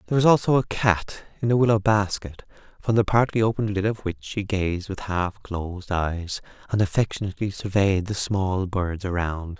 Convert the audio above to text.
There was also a cat in a willow basket, from the partly opened lid of which she gazed with half-closed eyes, and affectionately surveyed the small birds around.